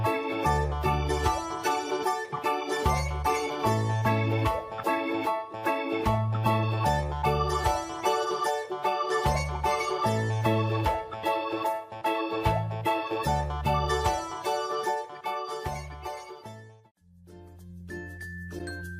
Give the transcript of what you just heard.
(no speech)